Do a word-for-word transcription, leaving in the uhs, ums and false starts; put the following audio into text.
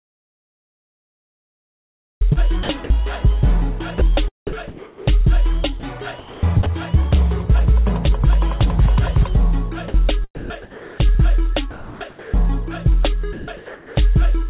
(no speech)